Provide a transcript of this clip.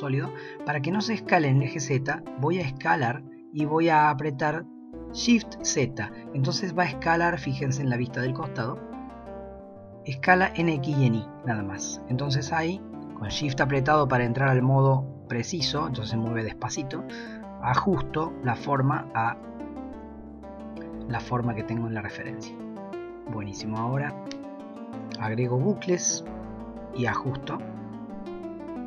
sólido. Para que no se escale en el eje Z, voy a escalar y voy a apretar Shift Z. Entonces va a escalar, fíjense en la vista del costado, escala en X y en Y, nada más. Entonces ahí, con Shift apretado para entrar al modo preciso, entonces mueve despacito, ajusto la forma a la forma que tengo en la referencia. Buenísimo. Ahora agrego bucles y ajusto.